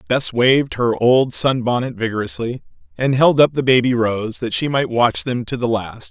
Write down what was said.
Bess waved her old sunbonnet vigorously and held up the baby rose that she might watch them to the last.